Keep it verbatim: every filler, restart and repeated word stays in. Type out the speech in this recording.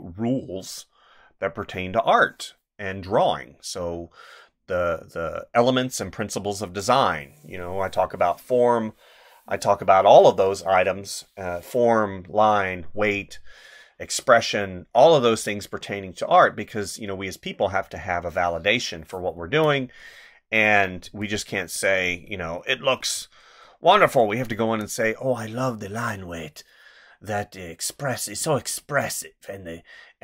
rules that pertain to art and drawing. So the the elements and principles of design. You know, I talk about form. I talk about all of those items, uh, form, line, weight, expression, all of those things pertaining to art, because, you know, we as people have to have a validation for what we're doing. And we just can't say, you know, it looks wonderful. We have to go in and say, oh, I love the line weight. That express is so expressive, and the